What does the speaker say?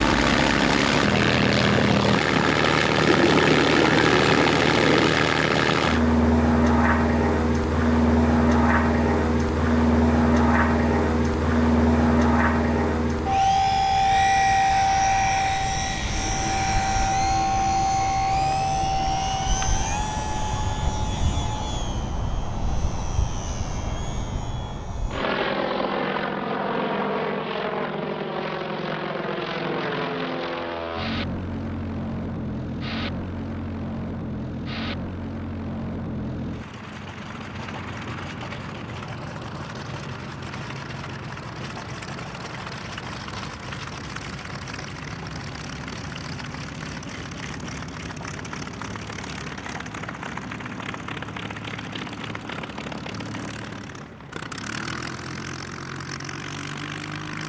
(no speech)